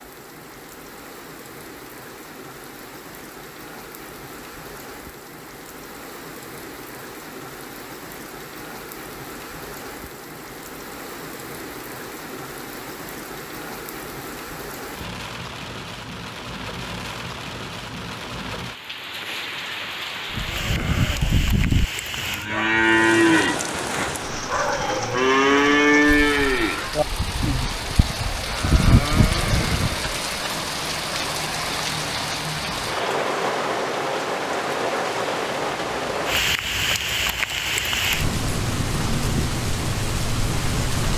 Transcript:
(no speech)